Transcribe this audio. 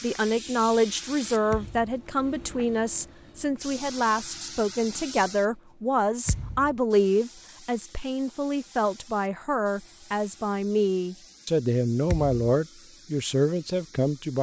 the unacknowledged reserve that had come between us since we had last spoken together was, I believe, as painfully felt by her as by me. Said to him, "No, my lord, your servants have come to